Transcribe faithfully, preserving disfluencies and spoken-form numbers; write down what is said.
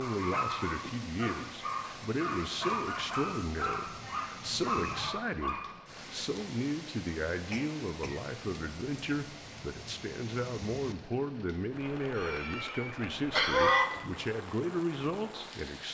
only lasted a few years, but it was so extraordinary, so exciting, so near to the ideal of a life of adventure that it stands out more important than many an era in this country's history which had greater results and